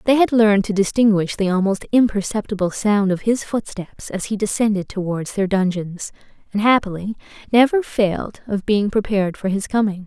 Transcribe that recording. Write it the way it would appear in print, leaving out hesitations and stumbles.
They had learned to distinguish the almost imperceptible sound of his footsteps as he descended towards their dungeons, and happily never failed of being prepared for his coming.